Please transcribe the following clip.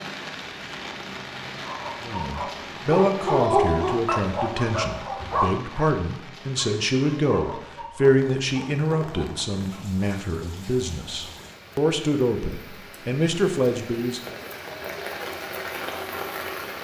Bella coughed here to attract attention, begged pardon, and said she would go, fearing that she interrupted some matter of business. The door stood open, and Mr. Fledgeby's